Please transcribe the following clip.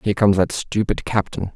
Here comes that stupid captain.